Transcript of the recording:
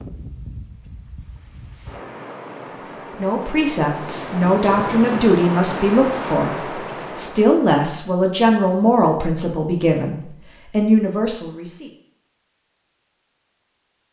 No precepts, no doctrine of duty must be looked for. Still less will a general moral principle be given, and universal receipt.